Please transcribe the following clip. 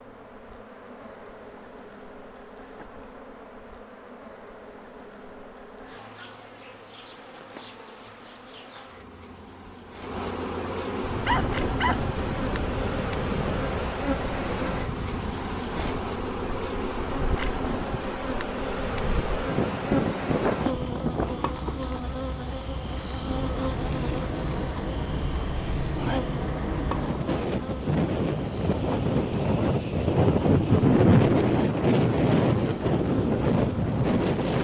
(no speech)